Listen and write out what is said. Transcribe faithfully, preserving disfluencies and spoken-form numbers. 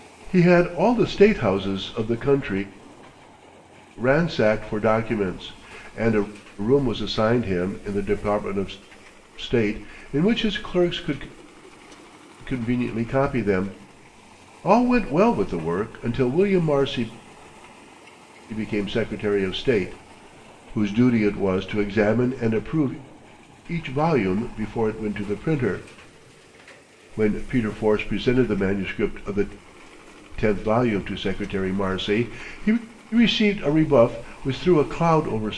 He had all the state houses of the country ransacked for documents, and a room was assigned him in the Department of State in which his clerks could conveniently copy them. All went well with the work until William Marcy became Secretary of State, whose duty it was to examine and approve each volume before it went to the printer. When Peter Force presented the manuscript of the tenth volume to Secretary Marcy, he received a rebuff which threw a cloud over